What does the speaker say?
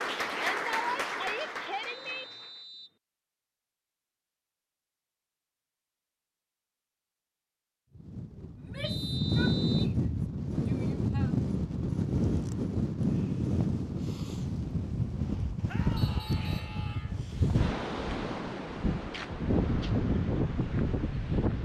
Are you kidding me? Mr. Peters, do you have...